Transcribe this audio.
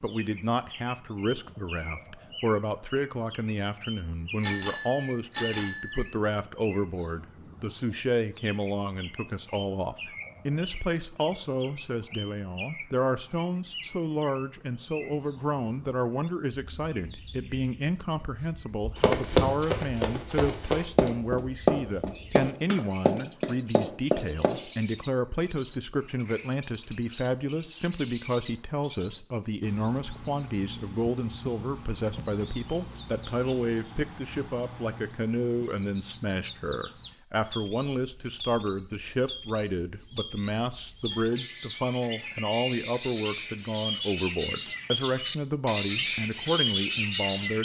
but we did not have to risk the raft for about 3 o'clock in the afternoon when we were almost ready to put the raft overboard. The Souchez came along and took us all off. In this place also, says De Leon, there are stones so large and so overgrown that our wonder is excited, it being incomprehensible how the power of man could have placed them where we see them. Can anyone read these details and declare Plato's description of Atlantis to be fabulous simply because he tells us of the enormous quantities of gold and silver possessed by the people? That tidal wave picked the ship up like a canoe and then smashed her. After one list to starboard, the ship righted, but the masts, the bridge, the funnel, and all the upper works had gone overboard. Resurrection of the body, and accordingly embalmed their